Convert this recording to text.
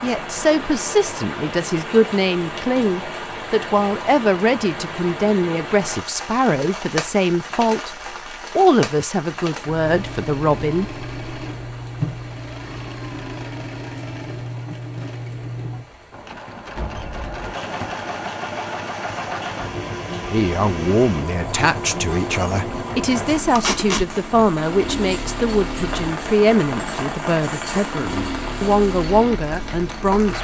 Yet so persistently does his good name cling, that while ever ready to condemn the aggressive sparrow for the same fault, all of us have a good word for the robin. They are warmly attached to each other. It is this attitude of the farmer which makes the wood pigeon preeminently the bird of February. Wonga Wonga and bronze